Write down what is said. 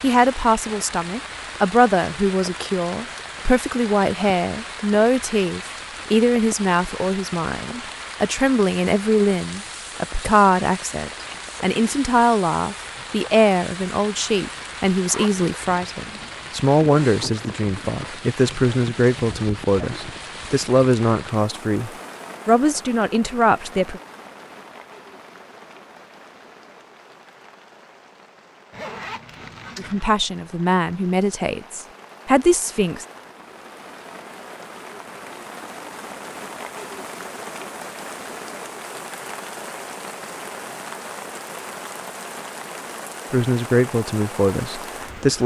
He had a passable stomach, a brother who was a cure, perfectly white hair, no teeth, either in his mouth or his mind, a trembling in every limb, a Picard accent, an infantile laugh, the air of an old sheep, and he was easily frightened. Small wonder, says the dream thought, if this person is grateful to me for this. This love is not cost-free. Robbers do not interrupt their... the compassion of the man who meditates. Had this Sphinx person is grateful to me for this.